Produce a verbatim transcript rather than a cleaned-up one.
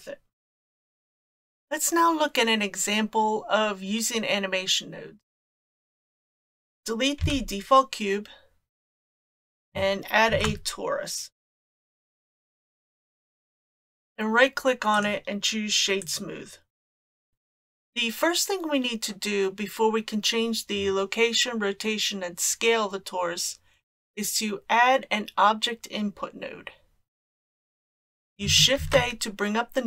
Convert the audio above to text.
Let's now look at an example of using animation nodes. Delete the default cube and add a torus. And right-click on it and choose Shade Smooth. The first thing we need to do before we can change the location, rotation, and scale of the torus is to add an object input node. Use Shift A to bring up the